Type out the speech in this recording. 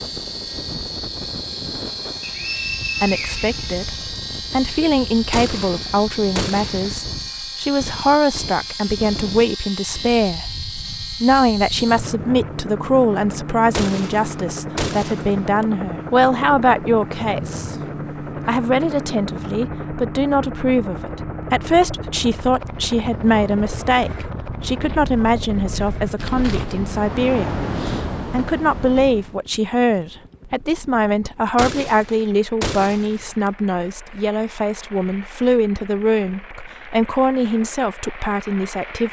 unexpected, and feeling incapable of altering matters, she was horror-struck and began to weep in despair, knowing that she must submit to the cruel and surprising injustice that had been done her. "Well, how about your case?" "I have read it attentively, but do not approve of it." At first she thought she had made a mistake. She could not imagine herself as a convict in Siberia, and could not believe what she heard. At this moment a horribly ugly, little, bony, snub-nosed, yellow-faced woman flew into the room, and Corney himself took part in this activity.